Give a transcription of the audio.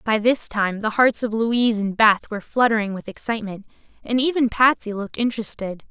By this time, the hearts of Louise and Beth were fluttering with excitement, and even Patsy looked interested.